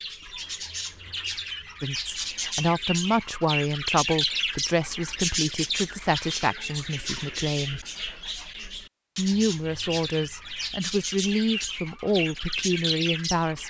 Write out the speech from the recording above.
and after much worry and trouble, the dress was completed to the satisfaction of Mrs. McLean. Numerous orders, and was relieved from all pecuniary embarrassment.